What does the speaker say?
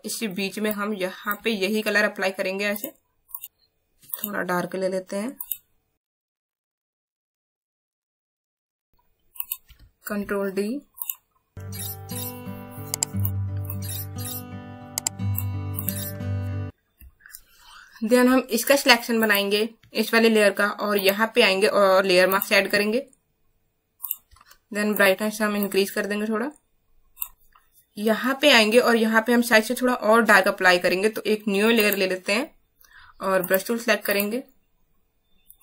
इसी बीच में हम यहाँ पे यही कलर अप्लाई करेंगे। ऐसे थोड़ा डार्क ले लेते हैं, Ctrl D, देन हम इसका सिलेक्शन बनाएंगे इस वाले लेयर का और यहाँ पे आएंगे और लेयर मास्क ऐड करेंगे। देन ब्राइटनेस हम इंक्रीज कर देंगे थोड़ा। यहाँ पे आएंगे और यहाँ पे हम साइड से थोड़ा और डार्क अप्लाई करेंगे। तो एक न्यू लेयर ले लेते हैं और ब्रश टूल सेलेक्ट करेंगे